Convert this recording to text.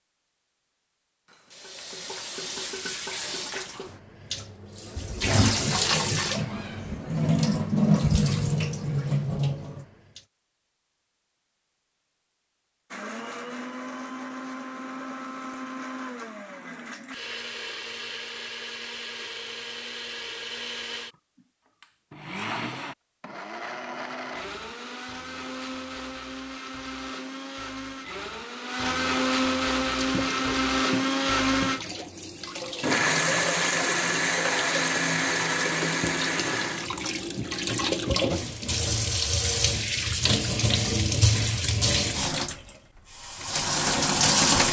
(no speech)